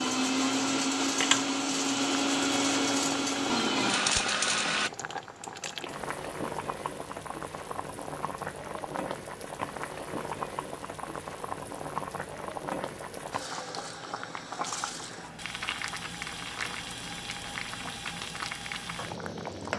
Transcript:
(no speech)